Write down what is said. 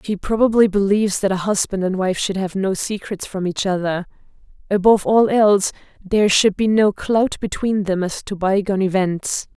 He probably believes that a husband and wife should have no secrets from each other. Above all else, there should be no cloud between them as to bygone events.